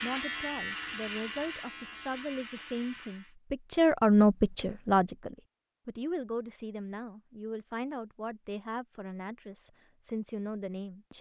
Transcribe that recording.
Not at all. The result of the struggle is the same thing. Picture or no picture, logically. But you will go to see them now. You will find out what they have for an address, since you know the name.